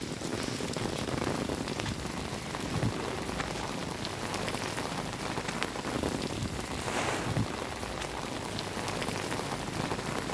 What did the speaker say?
(no speech)